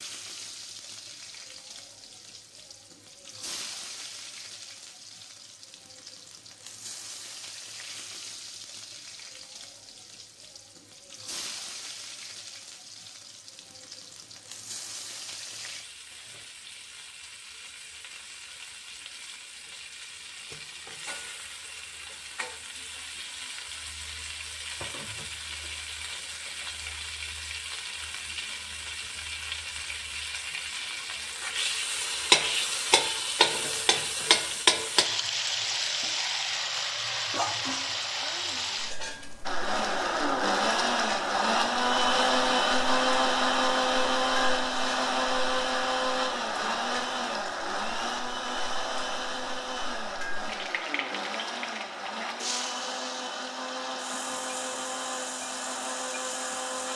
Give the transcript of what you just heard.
(no speech)